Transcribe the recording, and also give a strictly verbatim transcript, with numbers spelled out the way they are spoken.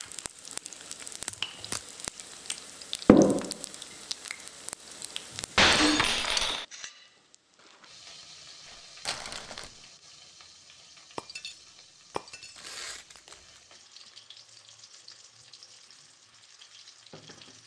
(no speech)